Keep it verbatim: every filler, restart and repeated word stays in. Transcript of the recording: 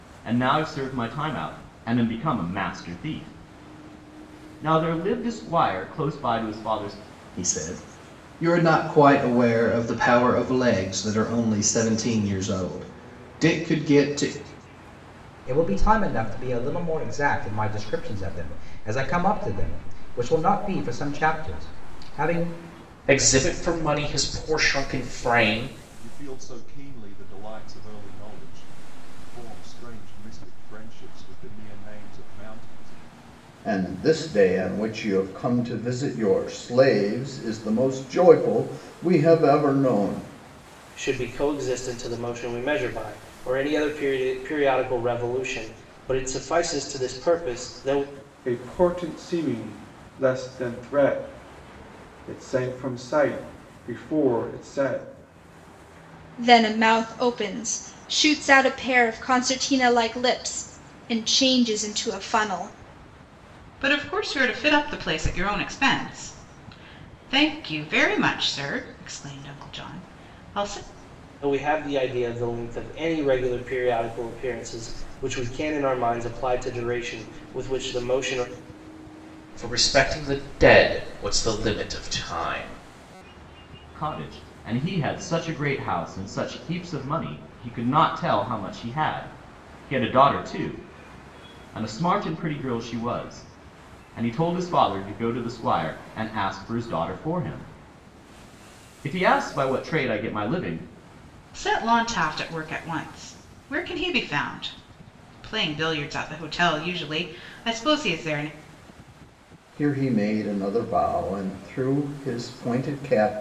and now I've served my time out, and am become a master thief. Now there lived a squire close by to his father's, he said. You are not quite aware of the power of legs that are only seventeen years old. Dick could get to... It will be time enough to be a little more exact in my descriptions of them, as I come up to them, which will not be for some chapters. Having... Exhibit for money his poor shrunken frame. You feel so keenly the delights of early knowledge, form strange mystic friendships with the mere names of mountains. And this day on which you have come to visit your slaves is the most joyful we have ever known. Should be coexistent to the motion we measure by, or any other period, periodical revolution, but it suffices to this purpose, though a portent seeming less than threat, it sank from sight before it set. Then a mouth opens, shoots out a pair of concertina-like lips, and changes into a funnel. But of course you are to fit up the place at your own expense. Thank you very much, sir, exclaimed Uncle John. I'll sit. We have the idea of the length of any regular periodical appearances, which we can in our minds apply to duration with which the motion or... For respecting the dead, what's the limit of time? Cottage, and he had such a great house and such heaps of money, he could not tell how much he had. He had a daughter, too, and a smart and pretty girl she was. And he told his father to go to the squire and ask for his daughter for him. If he asks by what trade I get my living, set Lontaft at work at once. Where can he be found? Playing billiards at the hotel, usually. I suppose he is there. Here he made another bow, and threw his pointed cap